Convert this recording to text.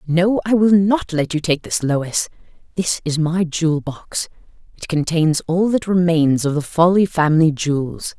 No, I will not let you take this, Lois. This is my jewel box. It contains all that remains of the Folly family jewels.